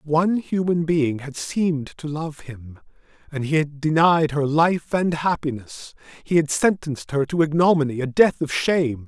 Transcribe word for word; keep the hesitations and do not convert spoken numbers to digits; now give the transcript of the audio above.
One human being had seemed to love him, and he had denied her life and happiness. He had sentenced her to ignominy, a death of shame.